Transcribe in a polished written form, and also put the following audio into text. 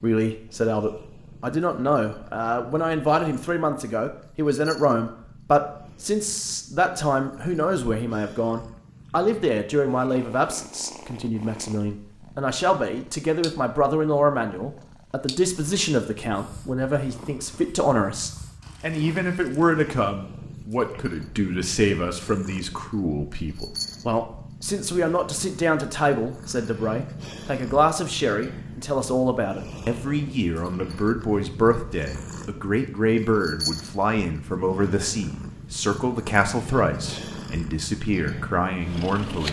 "Really?" said Albert. "I do not know. When I invited him 3 months ago, he was then at Rome, but since that time, who knows where he may have gone. I lived there during my leave of absence," continued Maximilian, "and I shall be, together with my brother-in-law Emmanuel, at the disposition of the Count whenever he thinks fit to honour us." "And even if it were to come, what could it do to save us from these cruel people?" "Well, since we are not to sit down to table," said Debray, "take a glass of sherry and tell us all about it." "Every year on the bird boy's birthday, a great grey bird would fly in from over the sea, circle the castle thrice, and disappear, crying mournfully,